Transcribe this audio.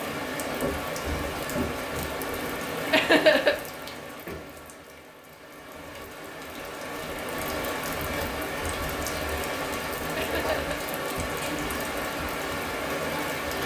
(no speech)